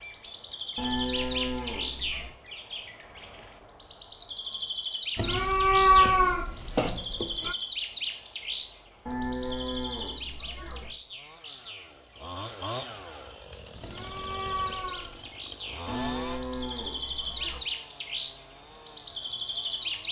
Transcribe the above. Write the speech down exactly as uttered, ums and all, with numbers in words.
(no speech)